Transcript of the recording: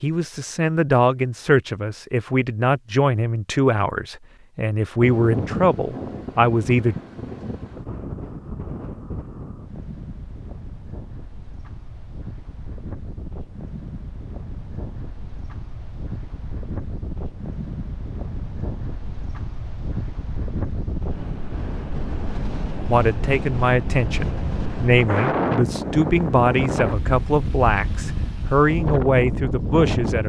He was to send the dog in search of us if we did not join him in 2 hours, and if we were in trouble, I was either... what had taken my attention, namely the stooping bodies of a couple of blacks hurrying away through the bushes at